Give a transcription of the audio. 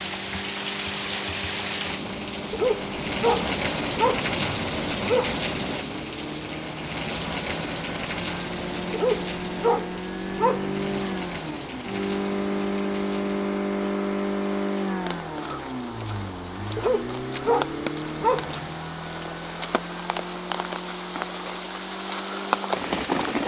(no speech)